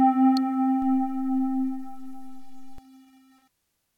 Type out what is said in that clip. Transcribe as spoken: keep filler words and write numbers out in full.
(no speech)